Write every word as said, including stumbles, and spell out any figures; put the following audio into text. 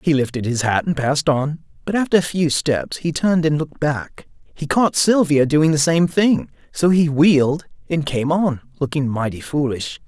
He lifted his hat and passed on, but after a few steps he turned and looked back. He caught Sylvia doing the same thing, so he wheeled and came on, looking mighty foolish.